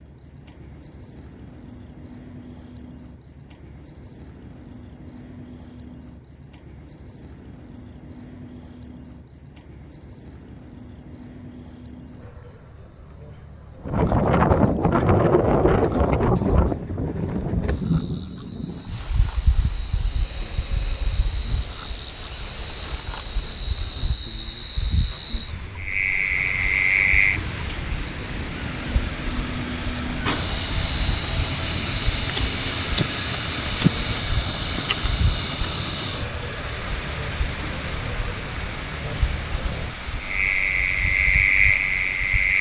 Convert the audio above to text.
(no speech)